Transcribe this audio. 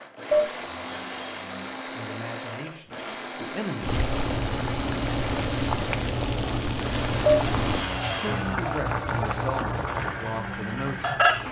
and imagination. The enemy chase the rest in the dullness and exhausted emotions.